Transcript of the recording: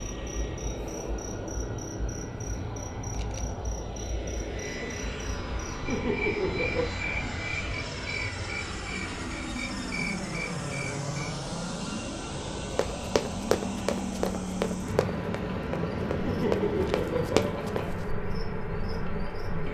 (no speech)